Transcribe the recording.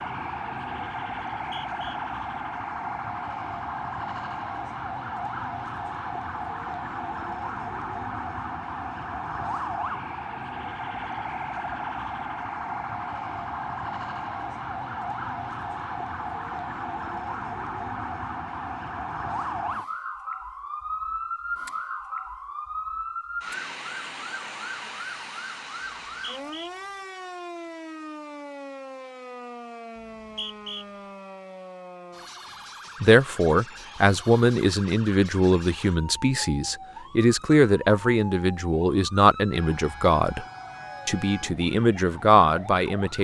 Therefore, as woman is an individual of the human species, it is clear that every individual is not an image of God. To be to the image of God by imitating